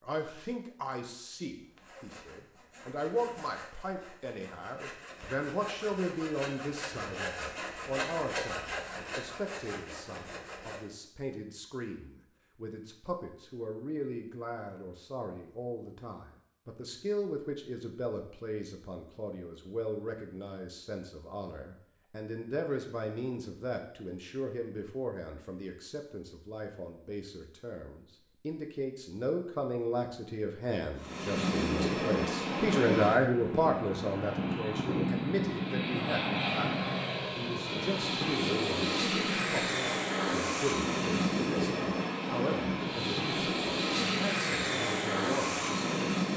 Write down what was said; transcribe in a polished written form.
"I think I see," he said, "and I want my pipe anyhow." "Then what shall there be on this side of it, on our side, the spectators' side, of this painted screen, with its puppets who are really glad or sorry all the time?" But the skill with which Isabella plays upon Claudio's well recognized sense of honour, and endeavours by means of that to insure him beforehand from the acceptance of life on baser terms, indicates no coming laxity of hand just in this place. Peter and I, who were partners on that occasion, admitted that we hadn't found. He was just dealing in cheap coffee and didn't take the risk. However, as a rule, he had something which I wanted to say.